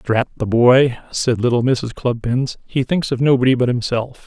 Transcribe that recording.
"Drat the boy," said little Mrs. Clubpins. "He thinks of nobody but himself."